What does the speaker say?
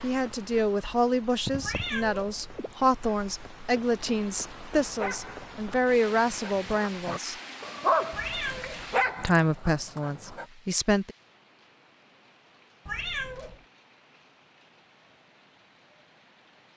He had to deal with holly bushes, nettles, hawthorns, eglantines, thistles, and very irascible brambles. Time of pestilence. He spent